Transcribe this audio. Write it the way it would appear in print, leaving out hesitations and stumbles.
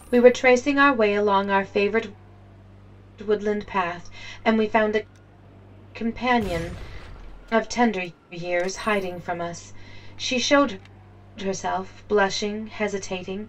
We were tracing our way along our favorite woodland path, and we found a companion of tender years hiding from us. She showed herself, blushing, hesitating.